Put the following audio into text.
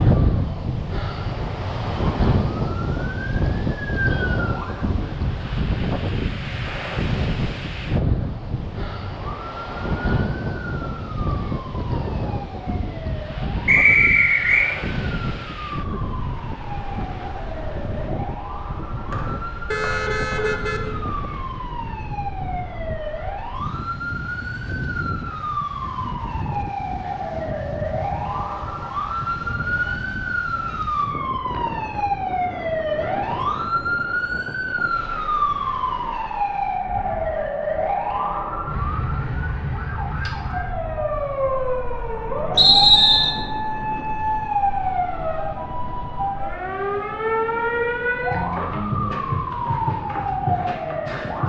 (no speech)